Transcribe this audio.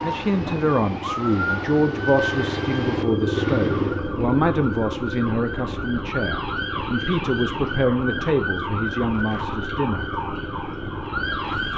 As she entered her aunt's room, George Voss was sitting before the stove, while Madame Voss was in her accustomed chair, and Peter was preparing the table for his young master's dinner.